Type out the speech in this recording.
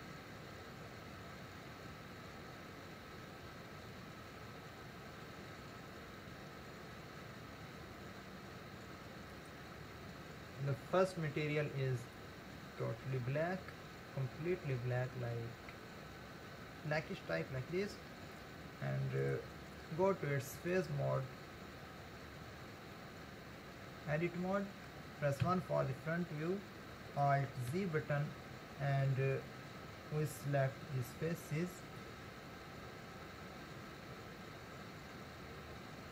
The first material is totally black, completely black, like blackish type like this, and go to its face mode, edit mode, press 1 for the front view, Alt Z button, and we select these faces.